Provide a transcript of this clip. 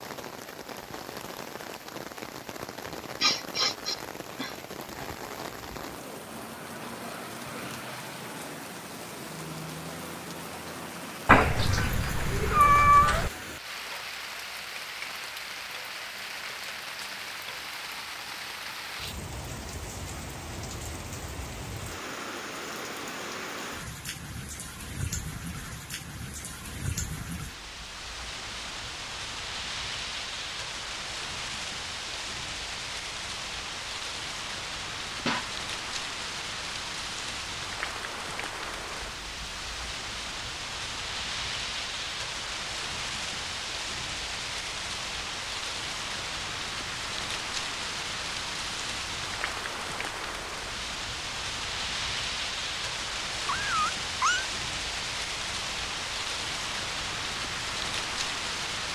(no speech)